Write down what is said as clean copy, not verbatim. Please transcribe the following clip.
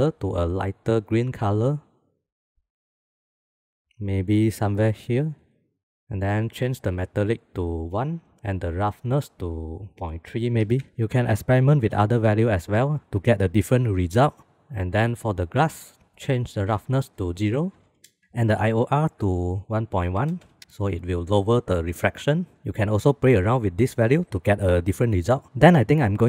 to a lighter green color, maybe somewhere here, and then change the metallic to 1 and the roughness to 0.3 maybe. You can experiment with other value as well to get a different result. And then for the glass, change the roughness to 0 and the IOR to 1.1, so it will lower the refraction. You can also play around with this value to get a different result. Then I think I'm going